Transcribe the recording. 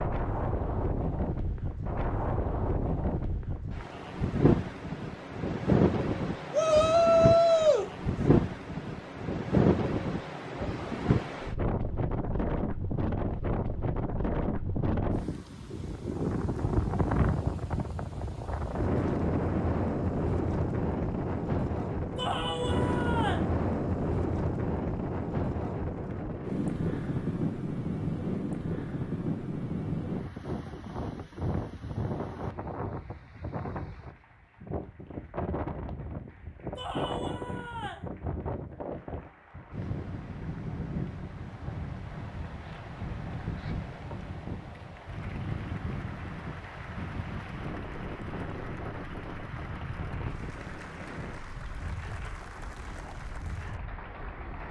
(no speech)